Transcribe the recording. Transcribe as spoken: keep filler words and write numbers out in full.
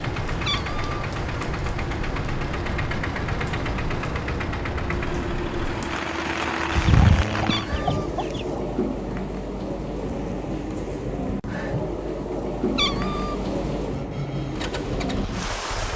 (no speech)